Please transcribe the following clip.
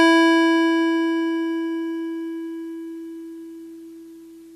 (no speech)